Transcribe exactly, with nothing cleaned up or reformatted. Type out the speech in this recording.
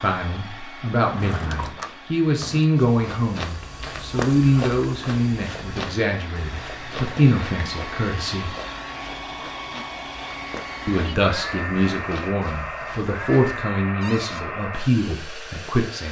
Time, about midnight, he was seen going home, saluting those whom he met with exaggerated but inoffensive courtesy. He would thus give musical warning of the forthcoming municipal upheaval at Quicksand.